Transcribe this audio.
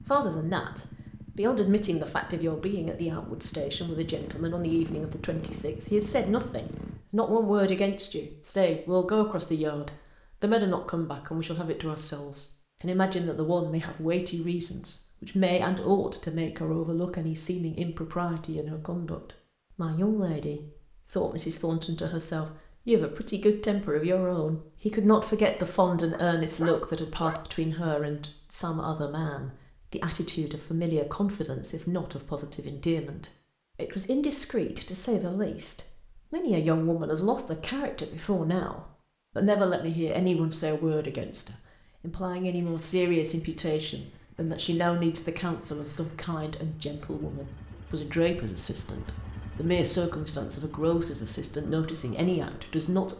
Farther than that, beyond admitting the fact of your being at the Outwood station with a gentleman on the evening of the 26th, he has said nothing, not one word against you. Stay, we'll go across the yard. The men are not come back, and we shall have it to ourselves. Can imagine that the one may have weighty reasons, which may and ought to make her overlook any seeming impropriety in her conduct. My young lady, thought Mrs. Thornton to herself, you have a pretty good temper of your own. He could not forget the fond and earnest look that had passed between her and some other man, the attitude of familiar confidence, if not of positive endearment. It was indiscreet, to say the least. Many a young woman has lost her character before now. But never let me hear anyone say a word against her, implying any more serious imputation than that she now needs the counsel of some kind and gentle woman. It was a draper's assistant. The mere circumstance of a grocer's assistant noticing any act does not